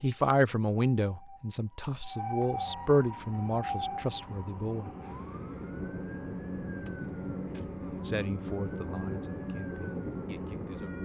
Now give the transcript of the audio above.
He fired from a window, and some tufts of wool spurted from the marshal's trustworthy bore, setting forth the lines of the campaign.